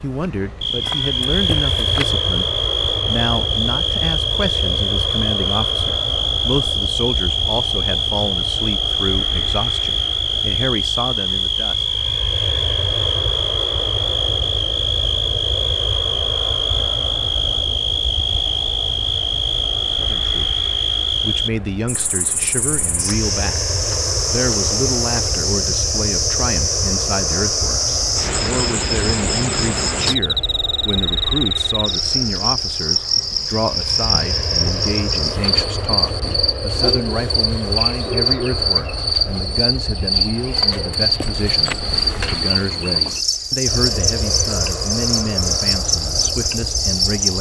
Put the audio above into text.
He wondered, but he had learned enough of discipline now not to ask questions of his commanding officer. Most of the soldiers also had fallen asleep through exhaustion, and Harry saw them in the dusk. Which made the youngsters shiver and reel back. There was little laughter or display of triumph inside the earthworks, nor was there any increase of cheer when the recruits saw the senior officers draw aside and engage in anxious talk. The Southern riflemen lined every earthworks, and the guns had been wheeled into the best positions, with the gunners ready. They heard the heavy thud of many men advancing with swiftness and regularity.